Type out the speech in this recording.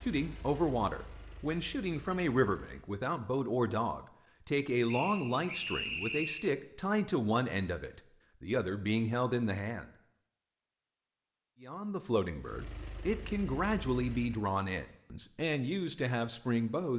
Shooting over water. When shooting from a riverbank without boat or dog, take a long light string with a stick tied to one end of it, the other being held in the hand. Beyond the floating bird, it can gradually be drawn in and used to have spring bows